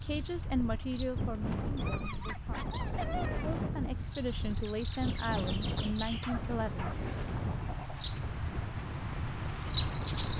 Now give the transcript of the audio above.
cages and material for making them were found. An expedition to Laysan Island in 1911.